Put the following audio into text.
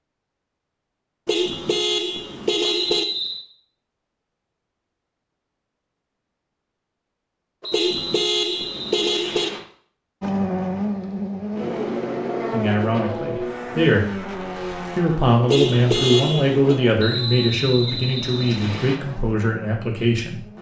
And ironically, there, hereupon the little man threw one leg over the other and made a show of beginning to read with great composure and application.